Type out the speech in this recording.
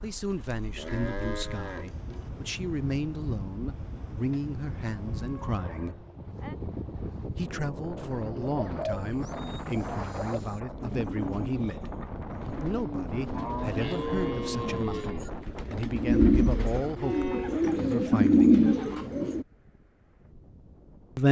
They soon vanished in the blue sky, but she remained alone, wringing her hands and crying. He travelled for a long time, inquiring about it of everyone he met, but nobody had ever heard of such a mountain, and he began to give up all hope of ever finding it.